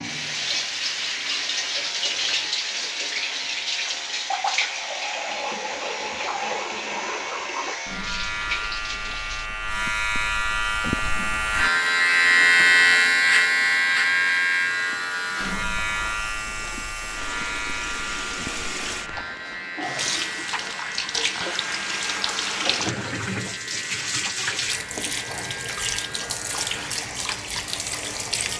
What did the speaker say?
(no speech)